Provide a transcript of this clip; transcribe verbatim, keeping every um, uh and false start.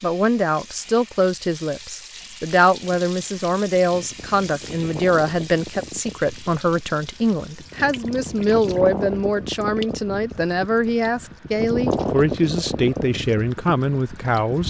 but one doubt still closed his lips, the doubt whether Missus Armadale's conduct in Madeira had been kept secret on her return to England. "Has Miss Milroy been more charming tonight than ever?" he asked gaily. "For it is a state they share in common with cows